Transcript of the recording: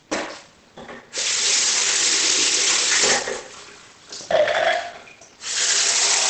(no speech)